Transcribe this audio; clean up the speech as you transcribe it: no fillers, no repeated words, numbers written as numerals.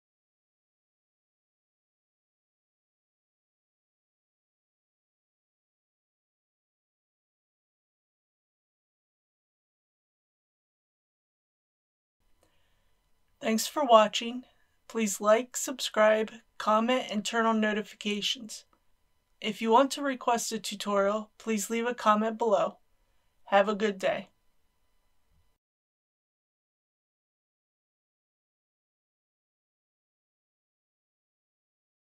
Thanks for watching. Please like, subscribe, comment, and turn on notifications. If you want to request a tutorial, please leave a comment below. Have a good day.